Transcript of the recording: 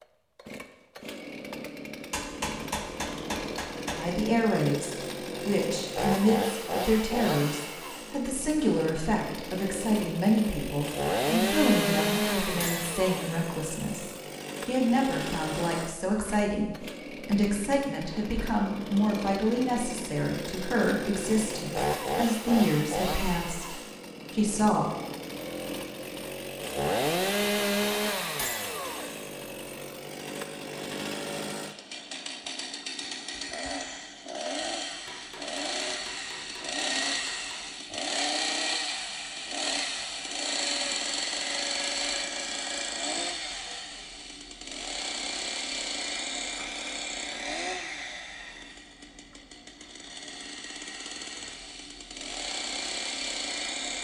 By the air raids, which, in the midst of their terrors, had the singular effect of exciting many people and filling them with an insane recklessness. He had never found life so exciting, and excitement had become more vitally necessary to her existence as the years had passed. She saw.